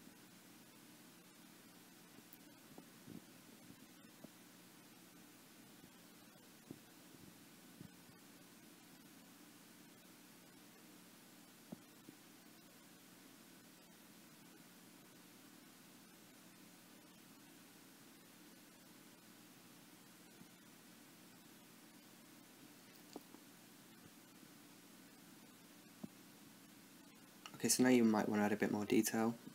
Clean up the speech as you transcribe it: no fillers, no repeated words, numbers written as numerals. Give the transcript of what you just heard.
Okay, so now you might want to add a bit more detail.